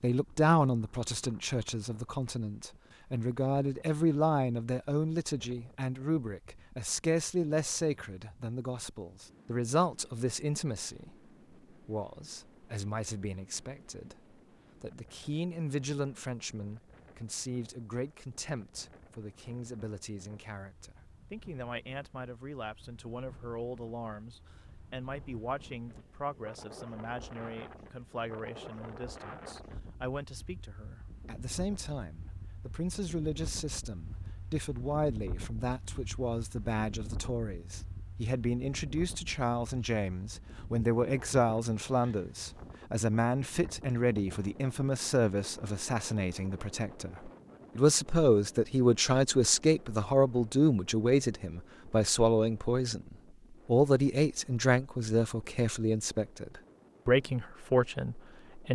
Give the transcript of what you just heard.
They looked down on the Protestant churches of the continent and regarded every line of their own liturgy and rubric as scarcely less sacred than the Gospels. The result of this intimacy was, as might have been expected, that the keen and vigilant Frenchman conceived a great contempt for the king's abilities and character. Thinking that my aunt might have relapsed into one of her old alarms and might be watching the progress of some imaginary conflagration in the distance, I went to speak to her. At the same time, the prince's religious system differed widely from that which was the badge of the Tories. He had been introduced to Charles and James when they were exiles in Flanders, as a man fit and ready for the infamous service of assassinating the Protector. It was supposed that he would try to escape the horrible doom which awaited him by swallowing poison. All that he ate and drank was therefore carefully inspected. Breaking her fortune